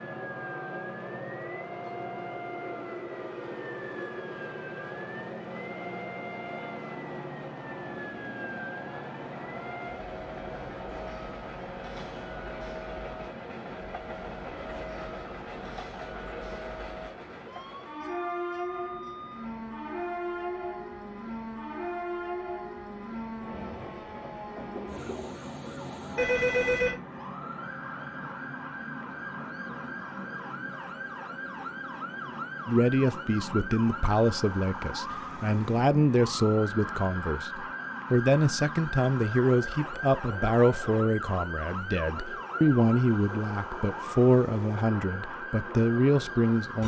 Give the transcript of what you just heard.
Ready a feast within the palace of Lycus, and gladden their souls with converse. For then a second time the heroes heaped up a barrow for a comrade, dead. Every one he would lack but 4 of 100, but the real springs only